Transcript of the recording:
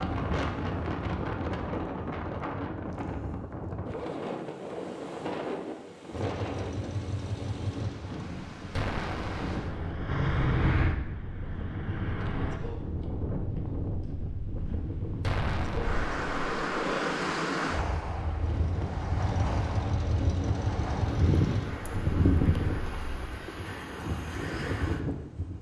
(no speech)